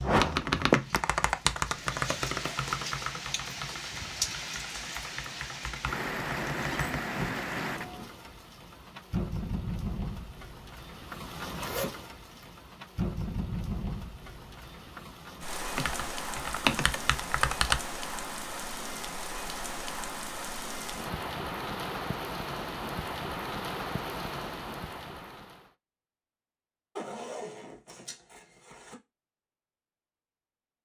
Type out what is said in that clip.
(no speech)